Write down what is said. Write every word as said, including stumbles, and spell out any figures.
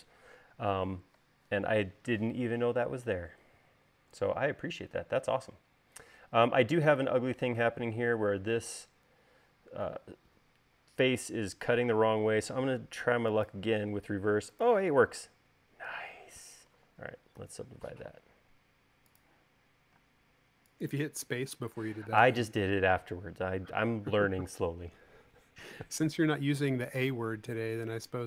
Um, and I didn't even know that was there. So I appreciate that. That's awesome. Um, I do have an ugly thing happening here where this uh, face is cutting the wrong way. So I'm going to try my luck again with reverse. Oh, hey, it works. Nice. All right, let's subdivide that. If you hit space before you did that. I just did it afterwards. I, I'm learning slowly. Since you're not using the A word today, then I suppose